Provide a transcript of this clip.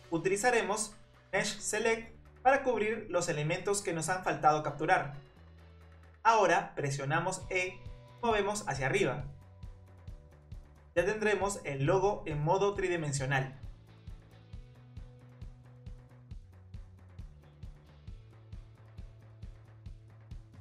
utilizaremos Mesh Select para cubrir los elementos que nos han faltado capturar. Ahora presionamos E y movemos hacia arriba. Ya tendremos el logo en modo tridimensional.